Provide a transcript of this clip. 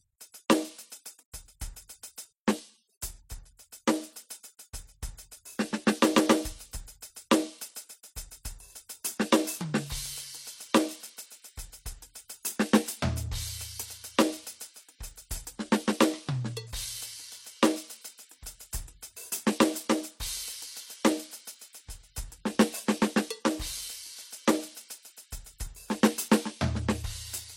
(no speech)